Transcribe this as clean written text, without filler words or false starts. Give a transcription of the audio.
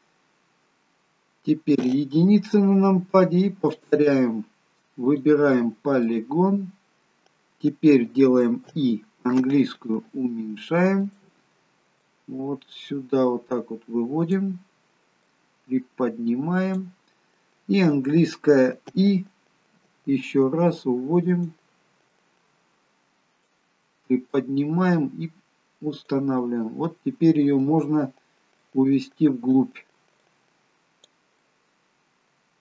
Теперь единицы на нампаде и повторяем. Выбираем полигон. Теперь делаем И, английскую уменьшаем. Вот сюда вот так вот выводим. Приподнимаем. И английское И еще раз уводим. Приподнимаем и устанавливаем. Вот теперь ее можно увести вглубь.